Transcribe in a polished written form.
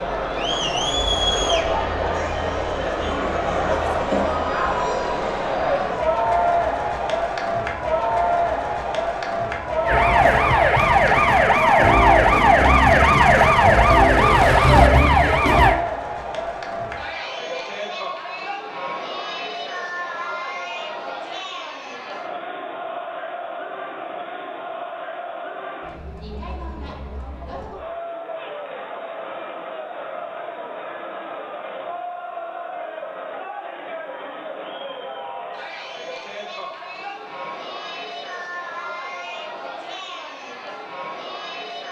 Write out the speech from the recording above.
(no speech)